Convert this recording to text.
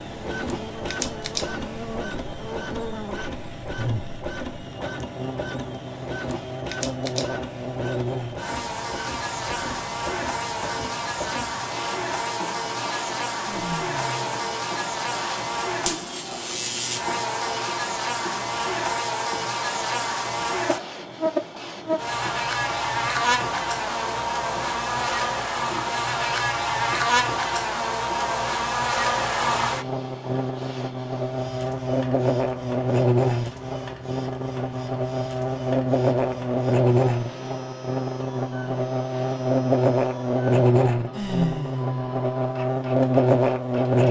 (no speech)